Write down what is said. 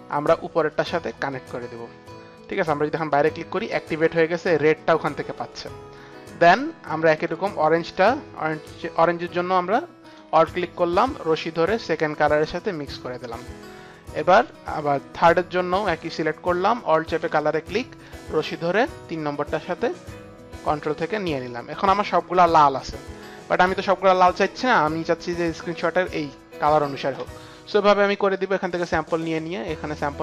আমরা উপরেরটার সাথে কানেক্ট করে দেব। ঠিক আছে, আমরা যদি এখন বাইরে ক্লিক করি অ্যাক্টিভেট হয়ে গেছে, রেডটা ওখান থেকে পাচ্ছে। দেন আমরা একই রকম অরেঞ্জের জন্য আমরা অল্ট ক্লিক করলাম, রশি ধরে সেকেন্ড কালারের সাথে মিক্স করে দিলাম। এবার আবার থার্ডের জন্য একই সিলেক্ট করলাম, অল্ট চেপে কালারে ক্লিক, রশি ধরে 3 নম্বরটার সাথে কন্ট্রোল থেকে নিয়ে নিলাম। এখন আমার সবগুলা লাল আছে, বাট আমি তো সবগুলা লাল চাইছি না, আমি চাচ্ছি যে স্ক্রিনশটের এই কালার অনুসারে হোক। সো এভাবে আমি করে দিব। এখান থেকে স্যাম্পল নিয়ে এখানে স্যাম্পল